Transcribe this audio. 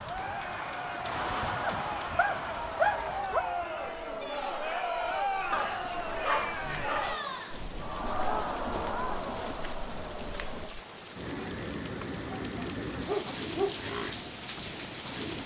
(no speech)